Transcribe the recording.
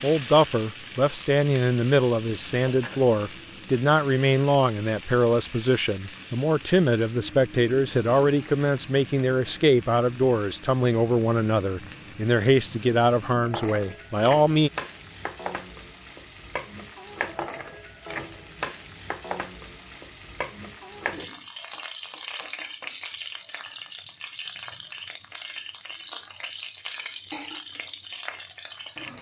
Old Duffer, left standing in the middle of his sanded floor, did not remain long in that perilous position. The more timid of the spectators had already commenced making their escape out of doors, tumbling over one another, in their haste to get out of harm's way. By all means,